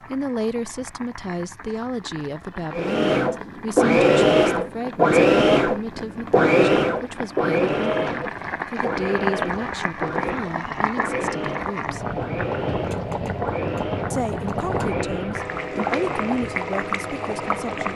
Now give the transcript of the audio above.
In the later systematized theology of the Babylonians, we seem to trace the fragments of the primitive mythology which was widely broken, for the deities were not sharply defined and existed in groups. Say, in concrete terms, in any community where conspicuous consumption